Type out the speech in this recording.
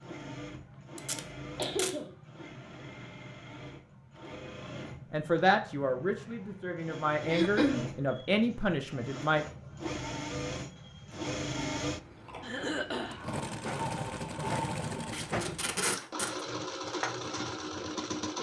And for that, you are richly deserving of my anger and of any punishment it might...